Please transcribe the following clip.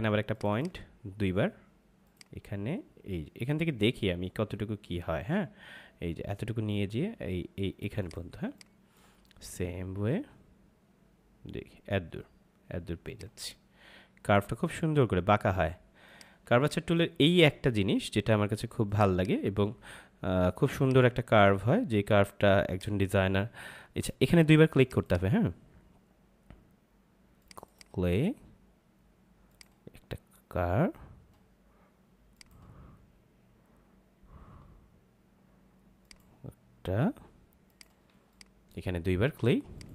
আবার একটা পয়েন্ট দুইবার এখানে এখান থেকে দেখি আমি কতটুকু কি হয় হ্যাঁ এই যে এতটুকু নিয়ে যেয়ে এই এখানে পর্যন্ত হ্যাঁ সেম ওয়ে দেখি এত দূর পেয়ে যাচ্ছি কার্ভটা খুব সুন্দর করে বাঁকা হয় কার্ভাচার টুলের এই একটা জিনিস যেটা আমার কাছে খুব ভালো লাগে এবং খুব সুন্দর একটা কার্ভ হয় যে কার্ভটা একজন ডিজাইনার এখানে দুইবার ক্লিক করতে হবে হ্যাঁ ক্লে একটা কার্ভ একটা এখানে দুইবার ক্লিক